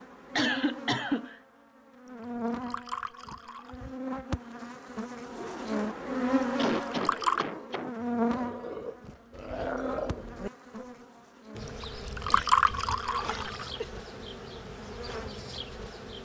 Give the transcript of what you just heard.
(no speech)